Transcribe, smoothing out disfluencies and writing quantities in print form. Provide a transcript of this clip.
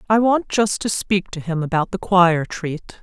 I want just to speak to him about the choir treat.